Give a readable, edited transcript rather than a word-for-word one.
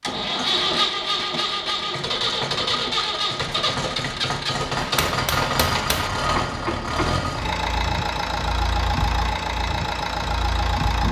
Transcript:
(no speech)